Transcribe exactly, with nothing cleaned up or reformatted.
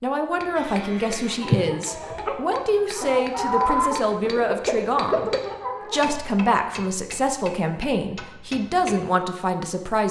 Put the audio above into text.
Now I wonder if I can guess who she is. What do you say to the Princess Elvira of Tregong? Just come back from a successful campaign. He doesn't want to find a surprise